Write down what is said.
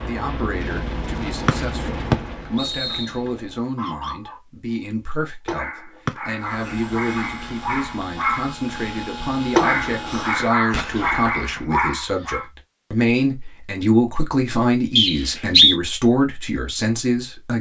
The operator, to be successful, must have control of his own mind, be in perfect health, and have the ability to keep his mind concentrated upon the object he desires to accomplish with his subject. Remain, and you will quickly find ease and be restored to your senses again.